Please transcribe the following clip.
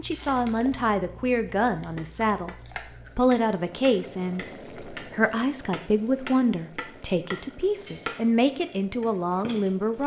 She saw him untie the queer gun on his saddle, pull it out of a case, and her eyes got big with wonder take it to pieces and make it into a long limber rod.